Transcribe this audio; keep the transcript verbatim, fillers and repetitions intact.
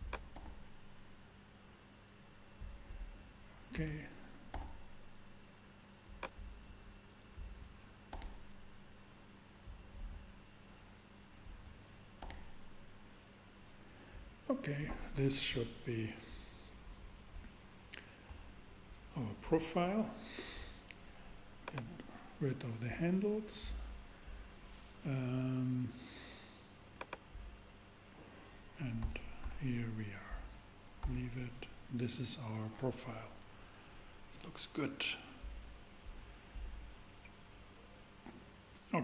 Okay. Okay, this should be our profile. Get rid of the handles. Um, and here we are. Leave it. This is our profile. It looks good.